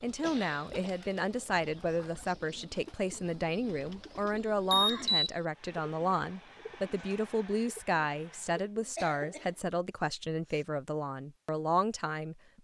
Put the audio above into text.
Until now, it had been undecided whether the supper should take place in the dining room or under a long tent erected on the lawn, but the beautiful blue sky, studded with stars, had settled the question in favor of the lawn. For a long time,